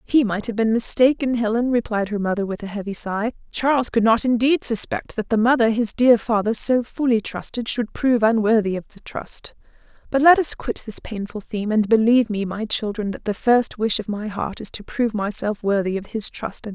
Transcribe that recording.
"He might have been mistaken, Helen," replied her mother with a heavy sigh. "Charles could not indeed suspect that the mother his dear father so fully trusted should prove unworthy of the trust. But let us quit this painful theme, and believe me, my children, that the first wish of my heart is to prove myself worthy of his trust and